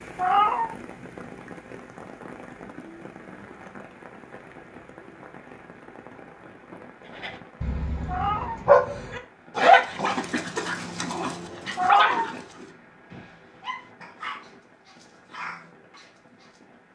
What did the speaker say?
(no speech)